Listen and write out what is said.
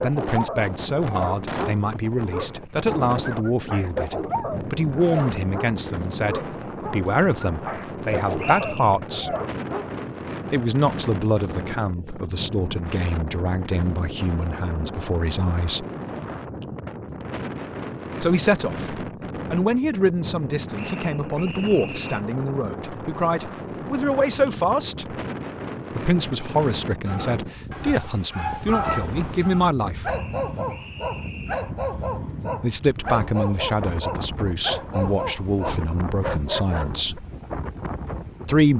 Then the prince begged so hard they might be released that at last the dwarf yielded. But he warned him against them and said, "Beware of them, they have bad hearts." It was not the blood of the camp of the slaughtered game dragged in by human hands before his eyes. So he set off, and when he had ridden some distance he came upon a dwarf standing in the road, who cried, "Whither away so fast?" The prince was horror-stricken and said, "Dear huntsman, do not kill me, give me my life." They slipped back among the shadows of the spruce and watched Wolf in unbroken silence. 3